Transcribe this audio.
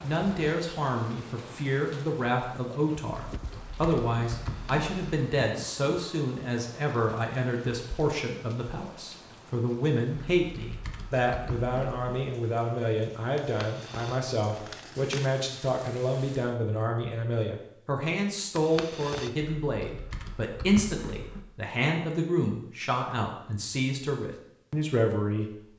None dares harm me for fear of the wrath of Ottar, otherwise I should have been dead so soon as ever I entered this portion of the palace. For the women hate me. That, without an army and without a million, I have done, I myself, what your majesty thought could alone be done with an army and a million." Her hand stole toward the hidden blade, but instantly the hand of the groom shot out and seized her wrist. In his reverie